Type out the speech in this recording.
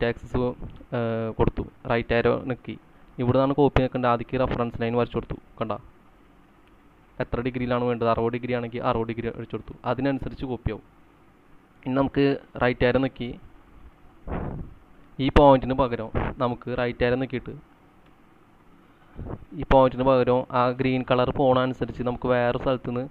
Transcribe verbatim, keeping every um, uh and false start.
Right access കൊടുത്തു, right ആരോ നിൽക്കി. ഇവിടെ നിന്നാണ് കോപ്പി നിൽക്കേണ്ടത്. ആദ്യക്ക് റെഫറൻസ് ലൈൻ വരച്ചു കൊടുത്തു. കണ്ട എത്ര ഡിഗ്രിയിലാണ് വേണ്ടത്? അറുപത് ഡിഗ്രി ആണെങ്കിൽ അറുപത് ഡിഗ്രി വരച്ചു കൊടുത്തു. അതിനനുസരിച്ച് കോപ്പി ആവും. ഇനി നമുക്ക് റൈറ്റ് ആരോ നിൽക്കി ഈ പോയിന്റിന് പകരം നമുക്ക് റൈറ്റ് ആരോ നിൽക്കിയിട്ട് ഈ പോയിന്റിന് പകരം ആ ഗ്രീൻ കളർ പോണ അനുസരിച്ച് നമുക്ക് വേറെ സ്ഥലത്ത് നിന്ന്